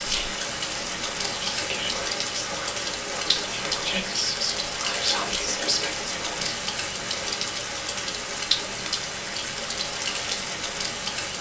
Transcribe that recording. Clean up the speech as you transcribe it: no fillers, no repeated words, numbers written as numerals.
(no speech)